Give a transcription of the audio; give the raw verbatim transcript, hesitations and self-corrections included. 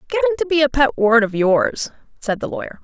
getting to be a pet ward of yours," said the lawyer.